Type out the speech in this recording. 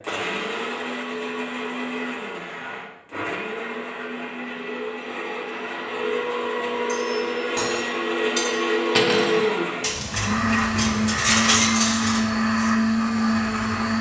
(no speech)